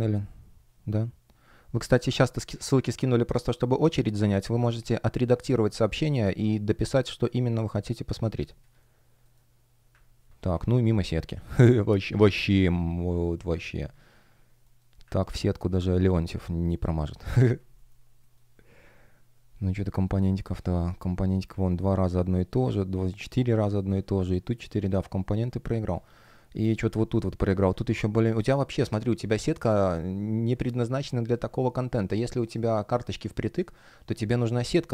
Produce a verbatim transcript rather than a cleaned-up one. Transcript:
Да. Вы, кстати, сейчас ссылки скинули просто, чтобы очередь занять. Вы можете отредактировать сообщение и дописать, что именно вы хотите посмотреть. Так, ну и мимо сетки. Вообще, вообще, вот вообще. Так, в сетку даже Леонтьев не промажет. Ну, что-то компонентиков-то, компонентик вон два раза одно и то же, четыре раза одно и то же, и тут четыре, да, в компоненты проиграл. И что-то вот тут вот проиграл. Тут еще более... У тебя вообще, смотри, у тебя сетка не предназначена для такого контента. Если у тебя карточки впритык, то тебе нужна сетка.